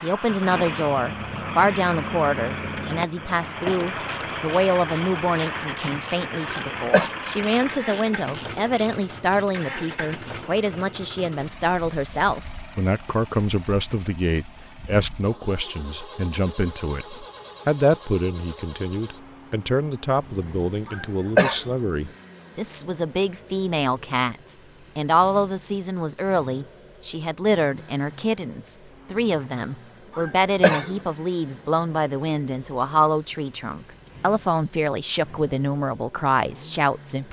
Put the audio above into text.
He opened another door, far down the corridor, and as he passed through, the wail of a newborn infant came faintly to the fore. She ran to the window, evidently startling the peeper quite as much as she had been startled herself. When that car comes abreast of the gate, ask no questions and jump into it. Had that put in, he continued, and turned the top of the building into a little snuggery. This was a big female cat, and although the season was early, she had littered, and her kittens, 3 of them, were bedded in a heap of leaves blown by the wind into a hollow tree trunk. The telephone fairly shook with innumerable cries, shouts, and